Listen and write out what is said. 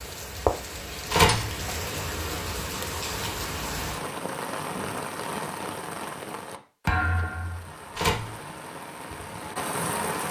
(no speech)